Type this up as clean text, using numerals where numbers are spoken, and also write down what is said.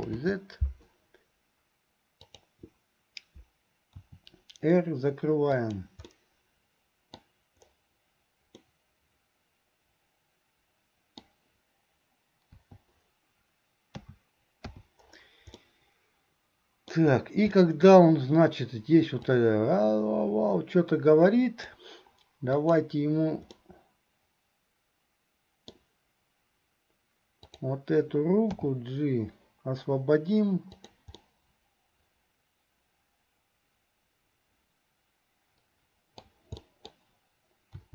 Z. R закрываем. Так, и когда он, значит, здесь вот что-то говорит, давайте ему вот эту руку G освободим.